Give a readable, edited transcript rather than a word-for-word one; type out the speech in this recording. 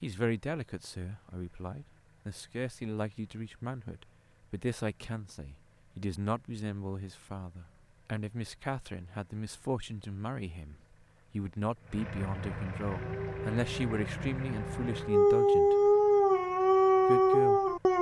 "He's very delicate, sir," I replied, "and scarcely likely to reach manhood. But this I can say, he does not resemble his father. And if Miss Catherine had the misfortune to marry him, he would not be beyond her control, unless she were extremely and foolishly indulgent. Good girl."